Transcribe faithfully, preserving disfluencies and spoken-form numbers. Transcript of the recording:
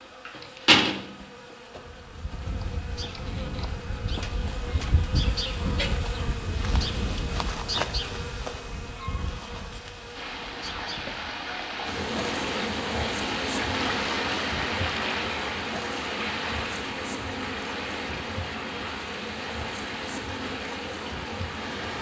(no speech)